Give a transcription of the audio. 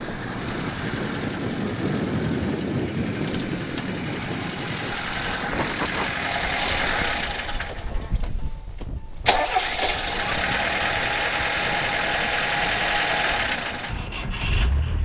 (no speech)